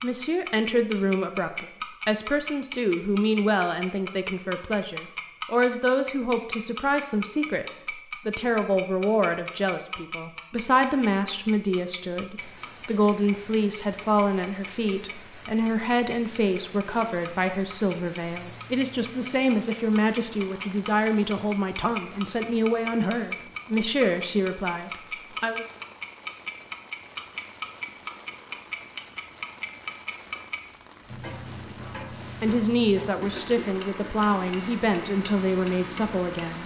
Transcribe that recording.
Monsieur entered the room abruptly, as persons do who mean well and think they confer pleasure, or as those who hope to surprise some secret, the terrible reward of jealous people. Beside the mast Medea stood. The golden fleece had fallen at her feet, and her head and face were covered by her silver veil. It is just the same as if your majesty were to desire me to hold my tongue and sent me away unheard. Monsieur, she replied, and his knees that were stiffened with the plowing he bent until they were made supple again.